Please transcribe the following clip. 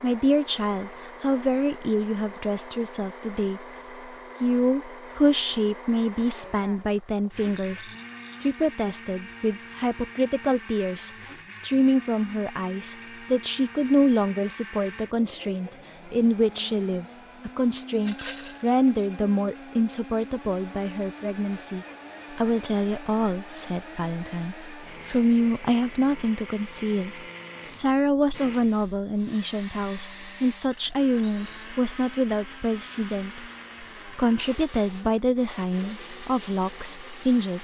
My dear child, how very ill you have dressed yourself today. You, whose shape may be spanned by 10 fingers, she protested with hypocritical tears streaming from her eyes that she could no longer support the constraint in which she lived, a constraint rendered the more insupportable by her pregnancy. "I will tell you all," said Valentine. "From you I have nothing to conceal." Sarah was of a noble and ancient house, and such a union was not without precedent, contributed by the design of locks, hinges,